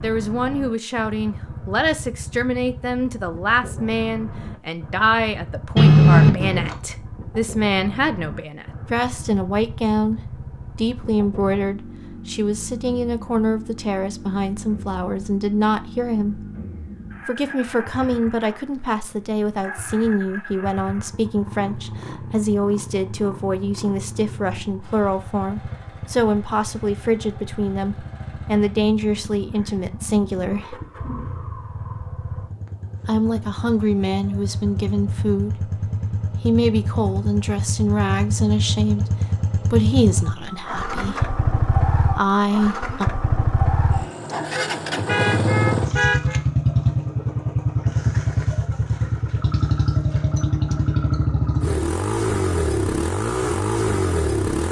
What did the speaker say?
There was one who was shouting, "Let us exterminate them to the last man and die at the point of our bayonet." This man had no bayonet. Dressed in a white gown, deeply embroidered, she was sitting in a corner of the terrace behind some flowers and did not hear him. "Forgive me for coming, but I couldn't pass the day without seeing you," he went on, speaking French, as he always did to avoid using the stiff Russian plural form, so impossibly frigid between them, and the dangerously intimate singular. "I am like a hungry man who has been given food. He may be cold and dressed in rags and ashamed, but he is not unhappy.